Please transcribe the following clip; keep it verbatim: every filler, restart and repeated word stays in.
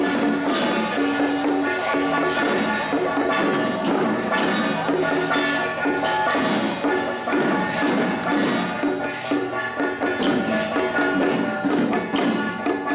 (no speech)